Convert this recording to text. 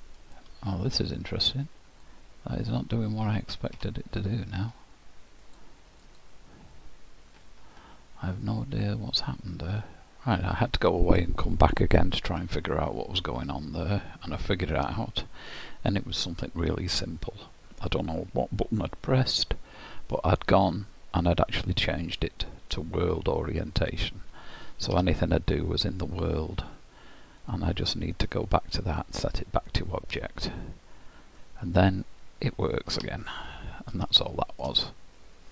Oh, this is interesting. That is not doing what I expected it to do now. I have no idea what's happened there. Right, I had to go away and come back again to try and figure out what was going on there, and I figured it out, and it was something really simple. I don't know what button I'd pressed, but I'd gone and I'd actually changed it to world orientation. So anything I'd do was in the world, and I just need to go back to that, set it back to object, and then it works again, and that's all that was.